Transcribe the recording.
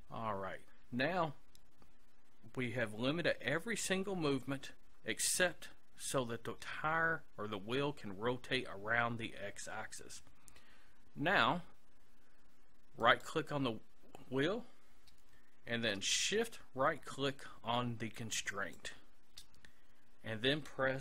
Alright, now we have limited every single movement except so that the tire or the wheel can rotate around the x-axis. Now, right click on the wheel and then shift right click on the constraint and then press